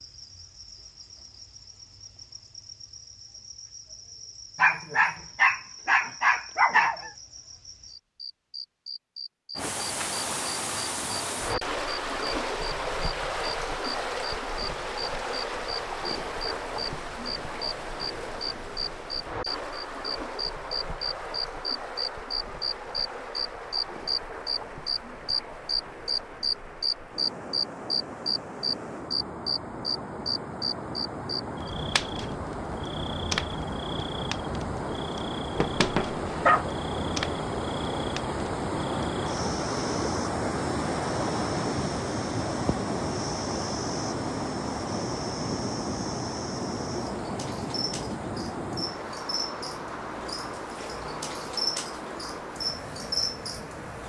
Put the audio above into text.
(no speech)